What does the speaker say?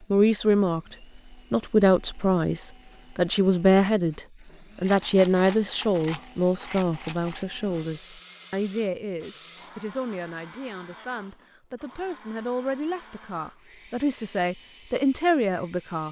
Maurice remarked, not without surprise, that she was bareheaded, and that she had neither shawl nor scarf about her shoulders. It is only an idea, understand, that the person had already left the car, that is to say, the interior of the car,